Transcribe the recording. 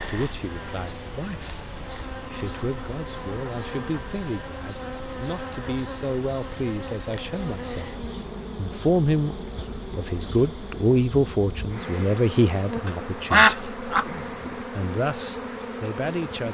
To which he replied, "Wife, if it were God's will, I should be very glad not to be so well pleased as I show myself. Inform him of his good or evil fortunes whenever he had an opportunity." And thus they bade each other